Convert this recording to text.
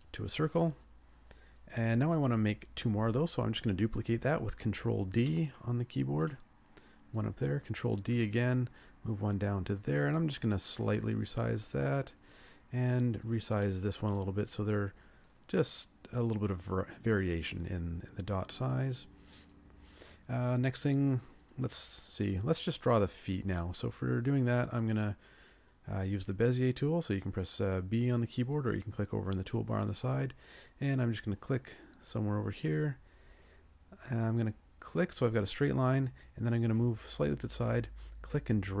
to a circle. And now I want to make 2 more of those, so I'm just going to duplicate that with Control D on the keyboard. One up there, Control D again, move one down to there, and I'm just going to slightly resize that and resize this one a little bit so they're just a little bit of variation in the dot size. Next thing, let's see, let's just draw the feet now. So for doing that, I'm going to use the Bezier tool, so you can press B on the keyboard, or you can click over in the toolbar on the side, and I'm just going to click somewhere over here. I'm going to click so I've got a straight line, and then I'm going to move slightly to the side, click and drag